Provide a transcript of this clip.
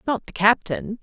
not the captain.